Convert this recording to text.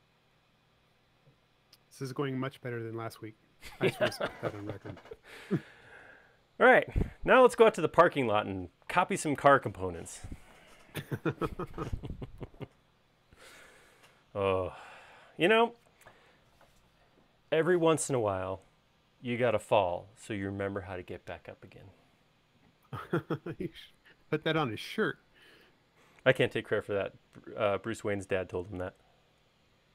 This is going much better than last week. I just want to set that on record. All right, now let's go out to the parking lot and copy some car components. Oh, you know, every once in a while, you got to fall so you remember how to get back up again. You should put that on his shirt. I can't take credit for that. Bruce Wayne's dad told him that.